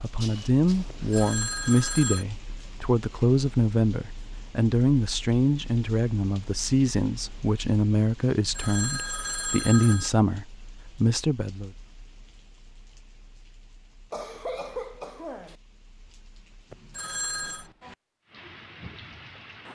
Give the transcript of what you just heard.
Upon a dim, warm, misty day, toward the close of November, and during the strange interregnum of the seasons which in America is termed the Indian summer, Mr. Bedloe